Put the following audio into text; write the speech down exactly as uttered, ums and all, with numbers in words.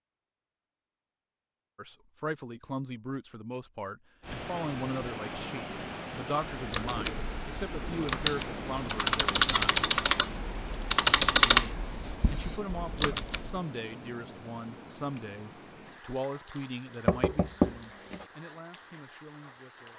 frightfully clumsy brutes for the most part, and following one another like sheep, the doctors of the mind, except a few empirical flounderers every time. And she put him off with, "Some day, dearest one, some day," to all his pleading that it might be soon, and at last came a shrilling whistle.